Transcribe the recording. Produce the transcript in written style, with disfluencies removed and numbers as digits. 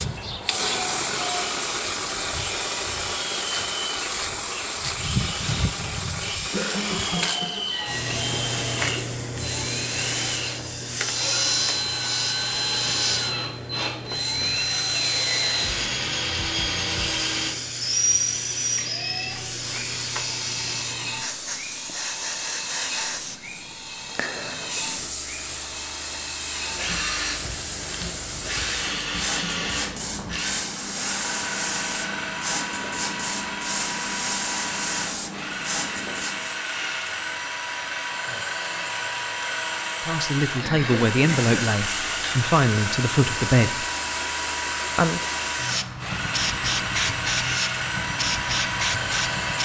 Past the little table where the envelope lay, and finally to the foot of the bed.